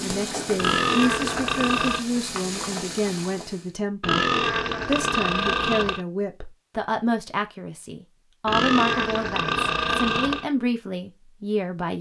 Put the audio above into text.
The next day Jesus returned to Jerusalem and again went to the temple. This time he carried a whip. The utmost accuracy. All remarkable events, simply and briefly, year by year.